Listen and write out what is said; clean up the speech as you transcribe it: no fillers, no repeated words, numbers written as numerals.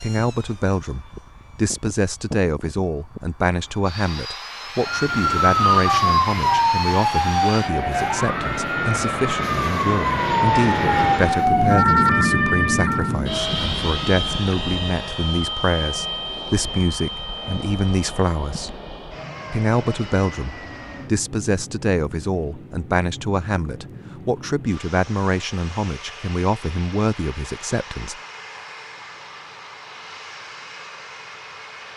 King Albert of Belgium, dispossessed today of his all and banished to a hamlet, what tribute of admiration and homage can we offer him worthy of his acceptance and sufficiently enduring? Indeed, what could better prepare them for the supreme sacrifice, and for a death nobly met than these prayers, this music, and even these flowers? King Albert of Belgium, dispossessed today of his all and banished to a hamlet, what tribute of admiration and homage can we offer him worthy of his acceptance